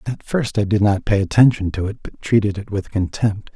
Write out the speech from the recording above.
At first I did not pay attention to it, but treated it with contempt.